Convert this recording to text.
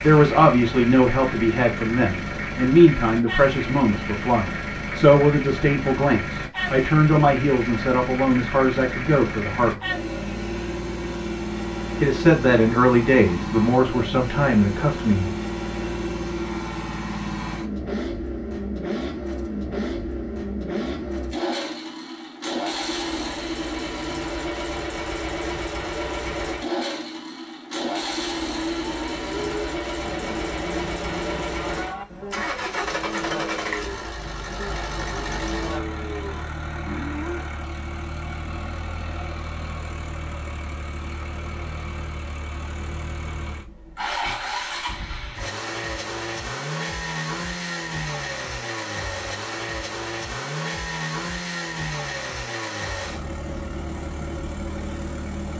There was obviously no help to be had from them, and meantime the precious moments were flying. So, with a disdainful glance, I turned on my heels and set off alone as hard as I could go for the harbor. It is said that in early days, the Moors were sometime in accustoming